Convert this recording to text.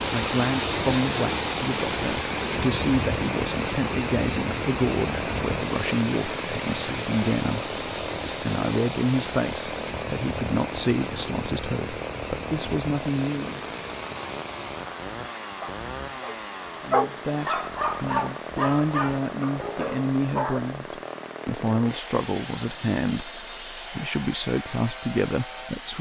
I glanced from the glass to the doctor to see that he was intently gazing up the gorge where the rushing water came seeping down, and I read in his face that he could not see the slightest hurt, but this was nothing new. And with that, under blinding lightning the enemy had braved, the final struggle was at hand. We should be so clasped together that